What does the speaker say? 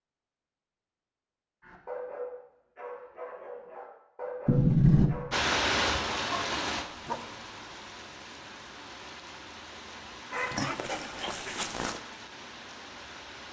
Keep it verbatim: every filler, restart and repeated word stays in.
(no speech)